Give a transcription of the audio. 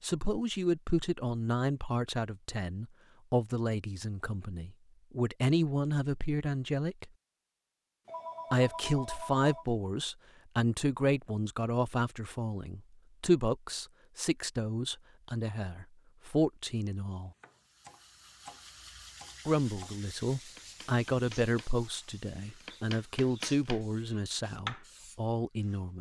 Suppose you had put it on 9 parts out of 10 of the ladies in company. Would any one have appeared angelic? I have killed 5 boars, and 2 great ones got off after falling. 2 bucks, 6 does, and a hare. 14 in all. Grumbled a little. I got a better post today, and have killed 2 boars and a sow, all enormous.